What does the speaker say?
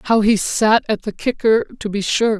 how he sat at the kicker to be sure